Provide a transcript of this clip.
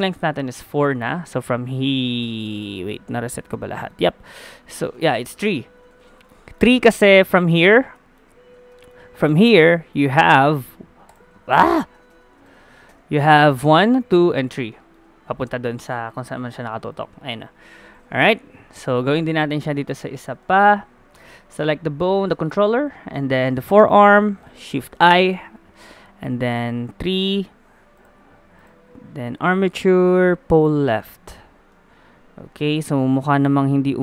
length natin is 4 na. So from wait, na-reset ko ba lahat? Yep. So yeah, it's 3. 3 kasi from here you have 1, 2, and 3. Papunta doon sa kung saan man siya nakatutok. Ayun na. Alright. So gawin din natin siya dito sa isa pa. Select the bone, the controller, and then the forearm, Shift I, and then 3, then armature, pole left. Okay, so mukha namang hindi